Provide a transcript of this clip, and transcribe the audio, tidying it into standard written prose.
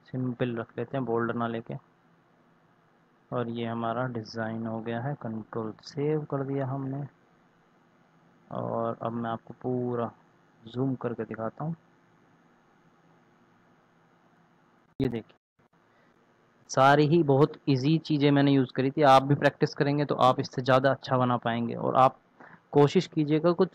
Simple रख लेते हैं, बोल्ड ना लेके। और ये हमारा डिज़ाइन हो गया है, कंट्रोल सेव कर दिया हमने। और अब मैं आपको पूरा जूम करके दिखाता हूँ। ये देखिए, सारी ही बहुत इजी चीज़ें मैंने यूज़ करी थी। आप भी प्रैक्टिस करेंगे तो आप इससे ज़्यादा अच्छा बना पाएंगे। और आप कोशिश कीजिएगा कुछ